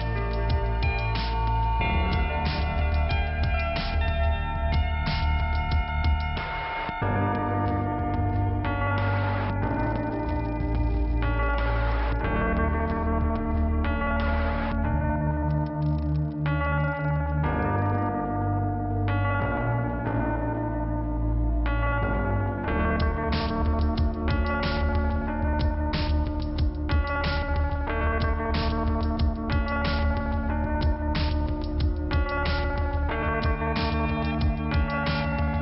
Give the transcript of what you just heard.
(no speech)